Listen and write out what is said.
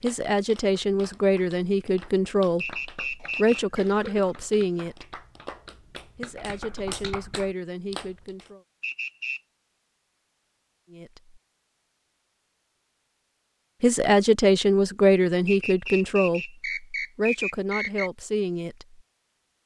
His agitation was greater than he could control. Rachel could not help seeing it. His agitation was greater than he could control it. His agitation was greater than he could control. Rachel could not help seeing it.